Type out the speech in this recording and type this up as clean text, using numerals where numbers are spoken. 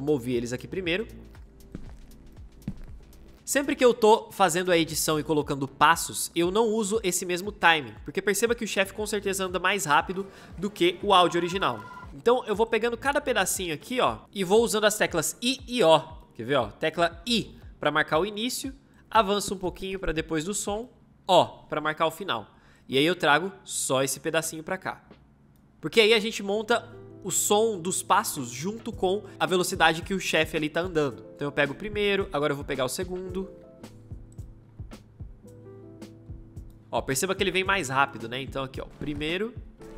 Movi eles aqui primeiro. Sempre que eu tô fazendo a edição e colocando passos, eu não uso esse mesmo timing, porque perceba que o chefe com certeza anda mais rápido do que o áudio original. Então eu vou pegando cada pedacinho aqui, ó, e vou usando as teclas I e O. Quer ver, ó? Tecla I para marcar o início, avanço um pouquinho para depois do som, O para marcar o final. E aí eu trago só esse pedacinho para cá. Porque aí a gente monta o som dos passos junto com a velocidade que o chefe ali tá andando. Então eu pego o primeiro, agora eu vou pegar o segundo. Ó, perceba que ele vem mais rápido, né? Então aqui, ó, primeiro,